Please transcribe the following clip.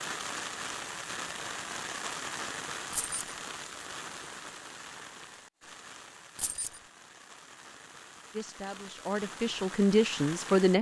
Establish artificial conditions for the next